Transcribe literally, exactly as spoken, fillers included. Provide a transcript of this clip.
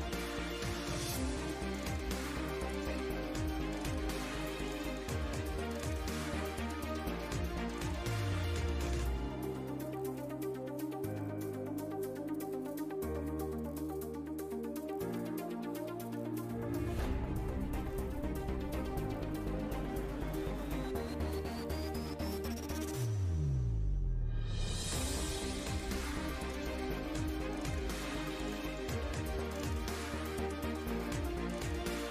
(no speech)